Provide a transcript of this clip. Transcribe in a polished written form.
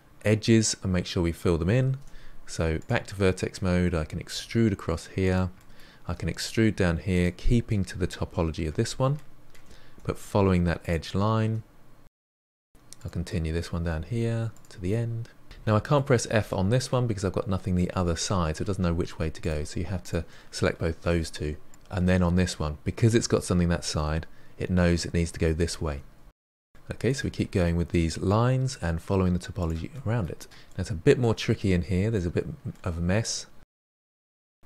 edges and make sure we fill them in. So back to vertex mode, I can extrude across here, I can extrude down here, keeping to the topology of this one, but following that edge line. I'll continue this one down here to the end. Now I can't press F on this one because I've got nothing the other side, so it doesn't know which way to go. So you have to select both those two. And then on this one, because it's got something that side, it knows it needs to go this way. Okay, so we keep going with these lines and following the topology around it. Now it's a bit more tricky in here, there's a bit of a mess.